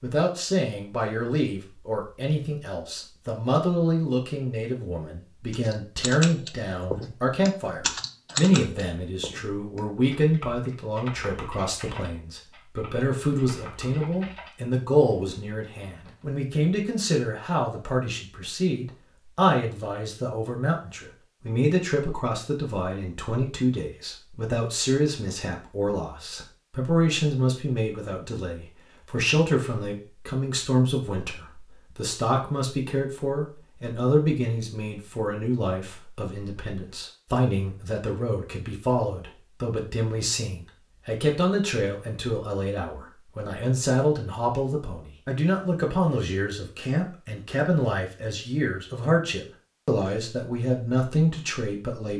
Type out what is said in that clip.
Without saying, by your leave, or anything else, the motherly-looking native woman began tearing down our campfires. Many of them, it is true, were weakened by the long trip across the plains, but better food was obtainable, and the goal was near at hand. When we came to consider how the party should proceed, I advised the over-mountain trip. We made the trip across the divide in 22 days, without serious mishap or loss. Preparations must be made without delay, for shelter from the coming storms of winter. The stock must be cared for, and other beginnings made for a new life of independence. Finding that the road could be followed, though but dimly seen, I kept on the trail until a late hour, when I unsaddled and hobbled the pony. I do not look upon those years of camp and cabin life as years of hardship. I realized that we had nothing to trade but labor.